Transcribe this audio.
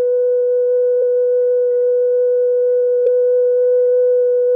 (no speech)